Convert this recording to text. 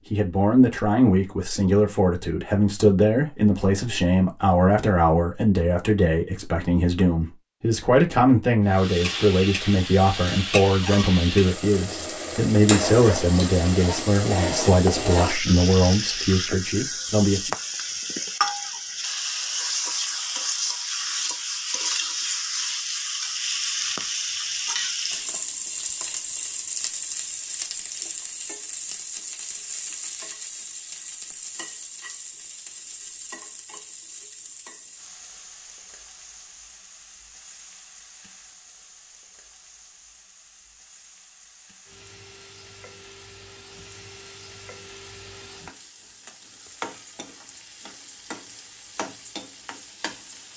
He had borne the trying week with singular fortitude, having stood there, in the place of shame, hour after hour, and day after day, expecting his doom. It is quite a common thing nowadays for ladies to make the offer and for gentlemen to refuse. "It may be so," said Madame Goesler, while the slightest blush in the world suffused her cheek. "There'll be a